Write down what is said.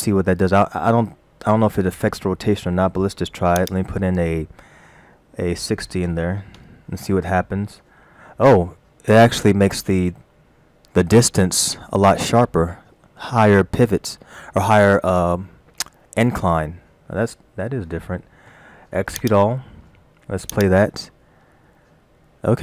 see what that does. I don't know if it affects rotation or not, but let's just try it. Let me put in a 60 in there and see what happens. Oh, it actually makes the distance a lot sharper, higher pivots or higher incline. That is different. Execute all. Let's play that. Okay.